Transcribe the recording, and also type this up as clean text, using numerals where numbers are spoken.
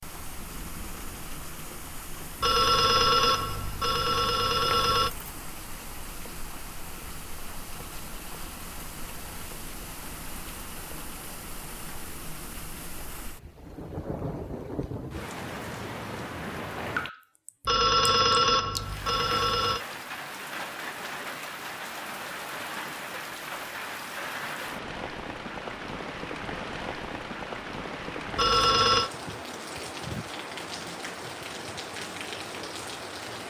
(no speech)